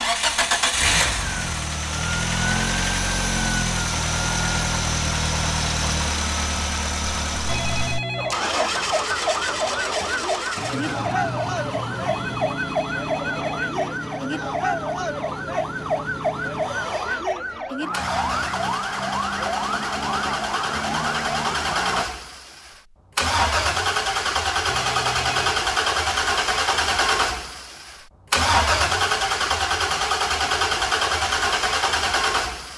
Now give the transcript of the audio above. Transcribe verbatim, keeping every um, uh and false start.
(no speech)